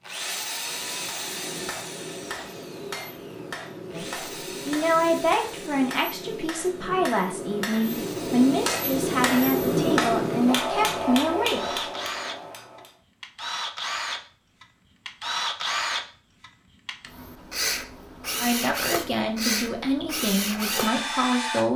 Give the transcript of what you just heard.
You know, I begged for an extra piece of pie last evening when Mistress had me at the table and it kept me awake. I never again to do anything which might cause those